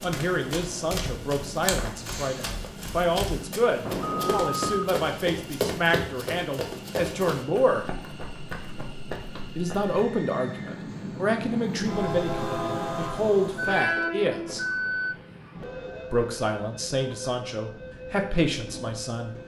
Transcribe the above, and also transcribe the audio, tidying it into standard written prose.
On hearing this, Sancho broke silence and cried out, "By all that's good, I'll as soon let my face be smacked or handled as turn lure." It is not open to argument or academic treatment of any kind. The cold fact is, broke silence, saying to Sancho, "Have patience, my son.